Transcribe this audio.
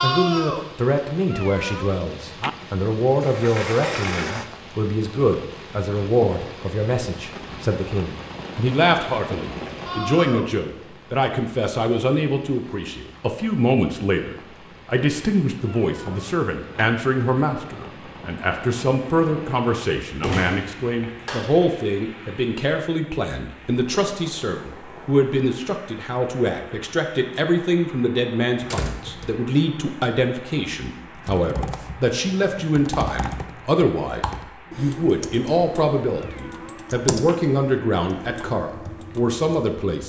And will you direct me to where she dwells? And the reward of your directing me will be as good as the reward of your message, said the king. And he laughed heartily, enjoying a joke that I confess I was unable to appreciate. A few moments later, I distinguished the voice of the servant answering her master, and after some further conversation, a man exclaimed, the whole thing had been carefully planned, and the trusty servant, who had been instructed how to act, extracted everything from the dead man's pockets that would lead to identification. However, that she left you in time, otherwise you would, in all probability, have been working underground at Kara or some other place